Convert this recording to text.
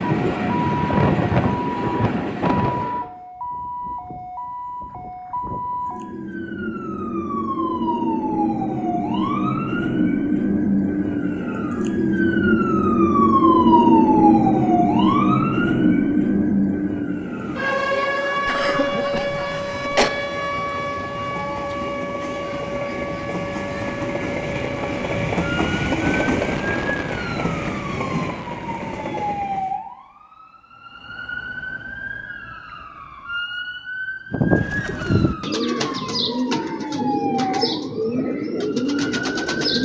(no speech)